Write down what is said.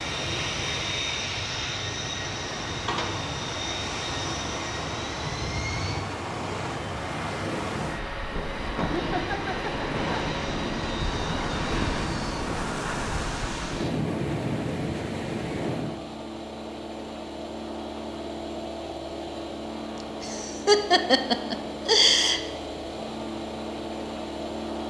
(no speech)